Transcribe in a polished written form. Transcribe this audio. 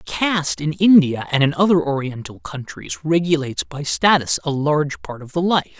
Caste in India and in other Oriental countries regulates by status a large part of the life.